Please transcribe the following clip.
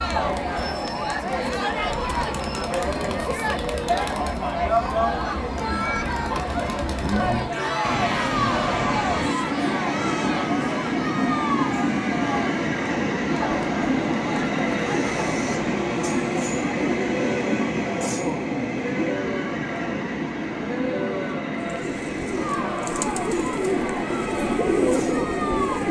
(no speech)